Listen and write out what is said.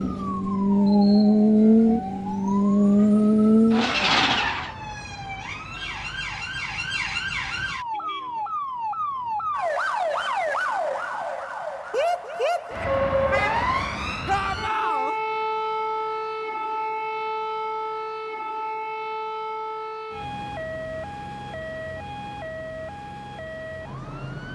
(no speech)